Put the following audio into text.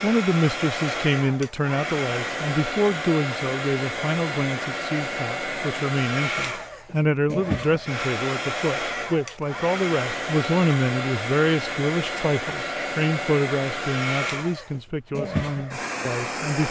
One of the mistresses came in to turn out the lights, and before doing so gave a final glance at Sue's cot, which her main entrance, and at her little dressing table at the foot, which, like all the rest, was ornamented with various ghoulish trifles, framed photographs being not the least conspicuous among them. And